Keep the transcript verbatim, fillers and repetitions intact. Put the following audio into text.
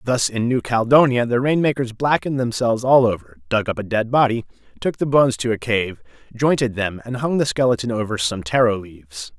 Thus, in New Caledonia, the Rainmakers blackened themselves all over, dug up a dead body, took the bones to a cave, jointed them, and hung the skeleton over some taro leaves.